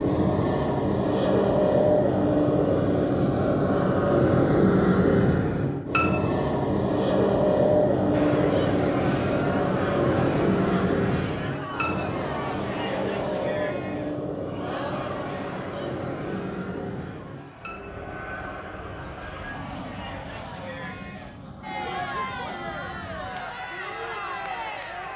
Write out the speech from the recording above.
(no speech)